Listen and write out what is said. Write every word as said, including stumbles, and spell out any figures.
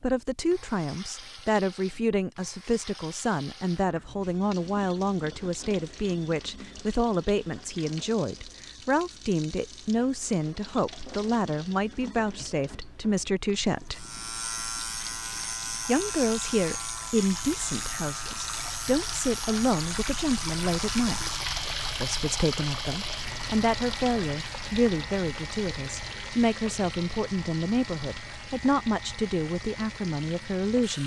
But of the two triumphs, that of refuting a sophistical son and that of holding on a while longer to a state of being which, with all abatements, he enjoyed, Ralph deemed it no sin to hope the latter might be vouchsafed to Mister Touchett. Young girls here, in decent houses, don't sit alone with a gentleman late at night. This was taken of them, and that her failure, really very gratuitous, to make herself important in the neighborhood, had not much to do with the acrimony of her illusion.